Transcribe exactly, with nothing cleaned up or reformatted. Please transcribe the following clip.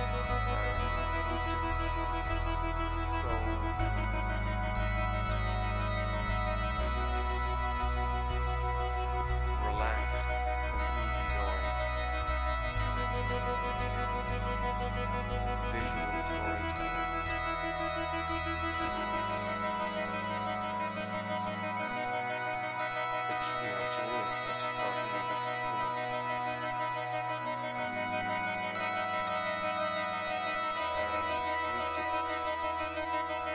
And he's just so... relaxed and easygoing. Visual storytelling. It's, you know, genius. I just thought, you know, that's, you know,